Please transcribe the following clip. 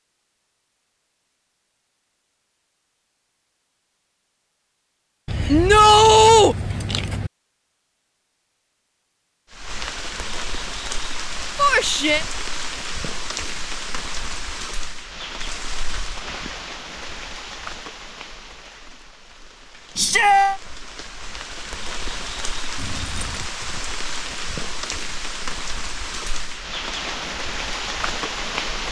No! Oh shit! Shit!